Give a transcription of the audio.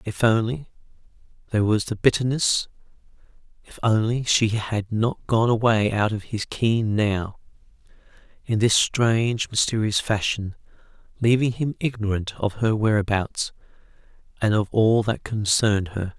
If only there was the bitterness, if only she had not gone away out of his ken now, in this strange, mysterious fashion, leaving him ignorant of her whereabouts, and of all that concerned her.